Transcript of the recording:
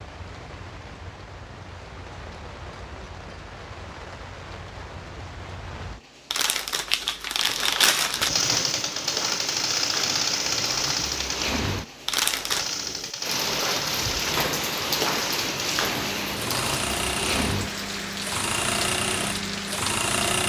(no speech)